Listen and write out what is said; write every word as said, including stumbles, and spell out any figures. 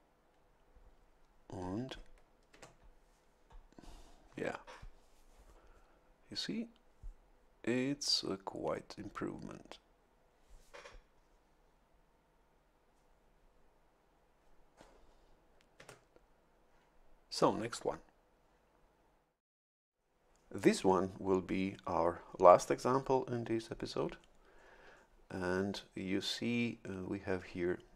Und yeah, you see, it's a quite improvement. So next one. This one will be our last example in this episode, and you see uh, we have here